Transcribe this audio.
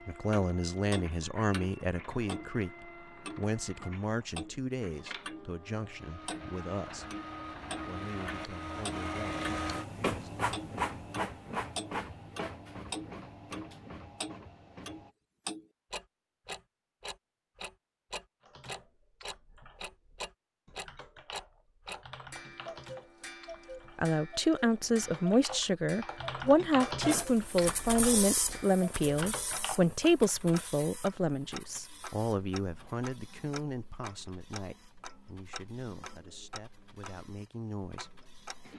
McClellan is landing his army at Aquia Creek, whence it can march in 2 days to a junction with us, when we will become overwhelmed. Allow 2 ounces of moist sugar, 1/2 teaspoonful of finely minced lemon peel, 1 tablespoonful of lemon juice. All of you have hunted the coon and possum at night, and you should know how to step without making noise.